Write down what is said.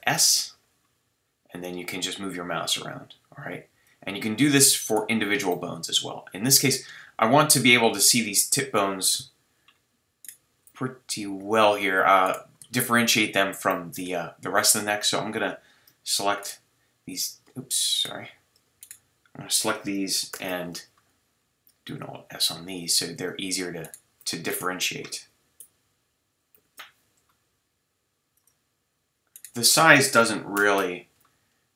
S, and then you can just move your mouse around, all right? And you can do this for individual bones as well. In this case, I want to be able to see these tip bones pretty well here, differentiate them from the rest of the neck. So I'm going to select these, oops, sorry. I'm going to select these and do an Alt S on these so they're easier to differentiate. The size doesn't really